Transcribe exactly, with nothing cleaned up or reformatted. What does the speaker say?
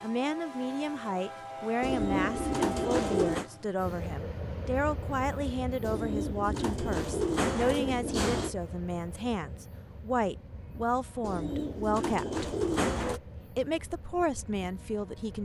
A man of medium height, wearing a mask and full beard, stood over him. Daryl quietly handed over his watch and purse, noting as he did so the man's hands, white, well-formed, well-kept. It makes the poorest man feel that he can